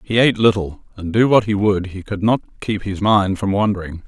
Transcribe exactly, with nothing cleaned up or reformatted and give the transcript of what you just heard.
He ate little, and do what he would, he could not keep his mind from wandering.